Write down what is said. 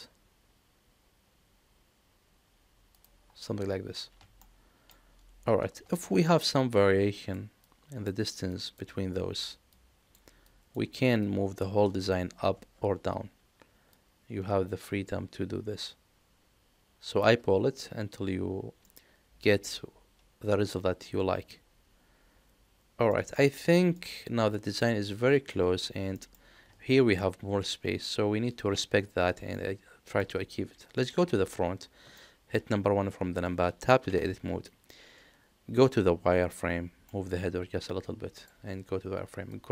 Something like this. Alright, if we have some variation in the distance between those, we can move the whole design up or down. You have the freedom to do this. So eyeball it until you get the result that you like. Alright, I think now the design is very close and here we have more space, so we need to respect that and try to achieve it. Let's go to the front, hit number 1 from the numpad, tap to the edit mode, go to the wireframe, move the header just a little bit and go to the wireframe.